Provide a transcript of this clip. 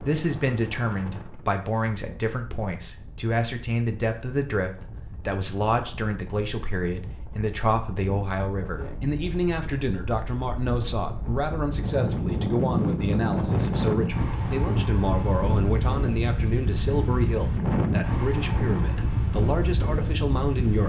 This has been determined by borings at different points to ascertain the depth of the drift that was lodged during the glacial period in the trough of the Ohio River. In the evening after dinner, Dr. Martineau sought, rather unsuccessfully, to go on with the analysis of Sir Richmond. They lunched in Marlborough and went on in the afternoon to Silbury Hill, that British pyramid, the largest artificial mound in Europe.